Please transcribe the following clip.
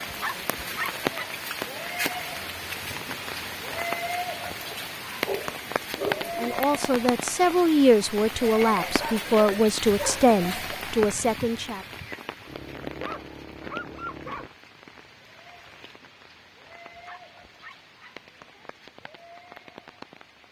And also that several years were to elapse before it was to extend to a second chapter.